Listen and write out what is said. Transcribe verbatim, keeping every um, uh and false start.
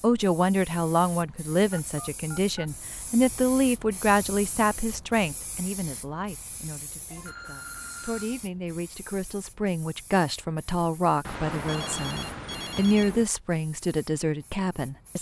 Ojo wondered how long one could live in such a condition, and if the leaf would gradually sap his strength and even his life in order to feed itself. Toward evening they reached a crystal spring which gushed from a tall rock by the roadside, and near this spring stood a deserted cabin.